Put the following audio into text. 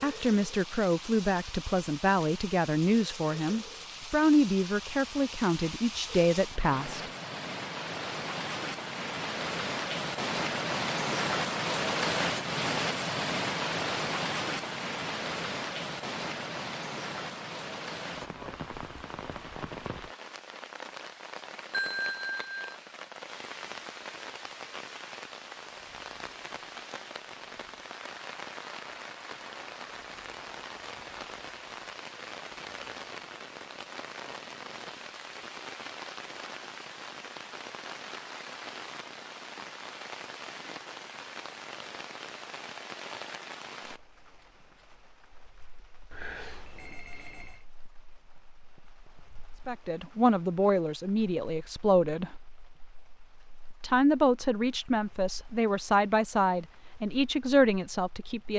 After Mr. Crow flew back to Pleasant Valley to gather news for him, Brownie Beaver carefully counted each day that passed. One of the boilers immediately exploded. By the time the boats had reached Memphis they were side by side, and each exerting itself to keep the